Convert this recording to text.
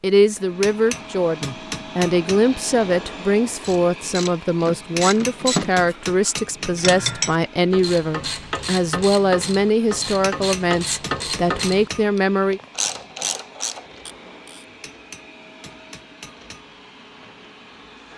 It is the River Jordan, and a glimpse of it brings forth some of the most wonderful characteristics possessed by any river, as well as many historical events that make their memory.